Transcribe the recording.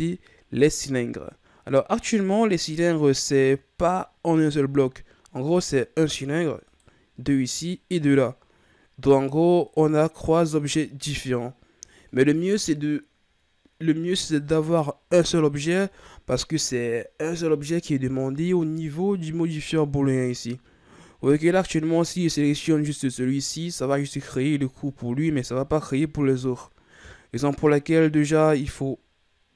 les cylindres. Alors actuellement, les cylindres, c'est pas en un seul bloc. En gros, c'est un cylindre, 2 ici et 2 là. Donc en gros, on a 3 objets différents. Mais le mieux, c'est d'avoir un seul objet, parce que c'est un seul objet qui est demandé au niveau du modifieur booléen ici. Ok, là actuellement, si je sélectionne juste celui-ci, ça va juste créer le coup pour lui, mais ça va pas créer pour les autres. Raison pour laquelle déjà il faut